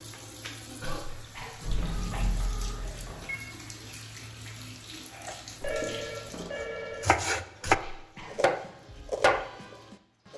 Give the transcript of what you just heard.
(no speech)